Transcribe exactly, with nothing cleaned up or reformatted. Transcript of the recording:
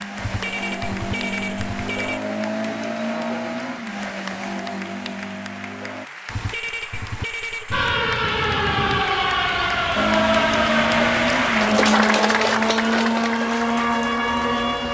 (no speech)